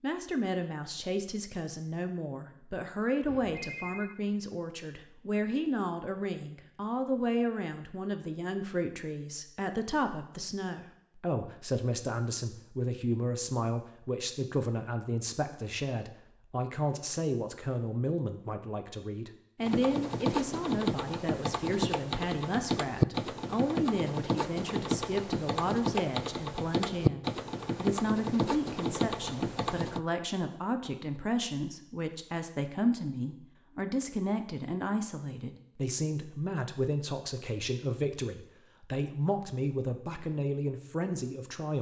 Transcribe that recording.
Master Meadow Mouse chased his cousin no more, but hurried away to Farmer Green's orchard, where he gnawed a ring all the way around one of the young fruit trees, at the top of the snow. "Oh," said Mr. Anderson, with a humorous smile, which the governor and the inspector shared, "I can't say what Colonel Milman might like to read." And then, if he saw nobody that was fiercer than Paddy Muskrat, only then would he venture to skip to the water's edge and plunge in. It is not a complete conception, but a collection of object impressions which, as they come to me, are disconnected and isolated. They seemed mad with intoxication of victory. They mocked me with a bacchanalian frenzy of triumph.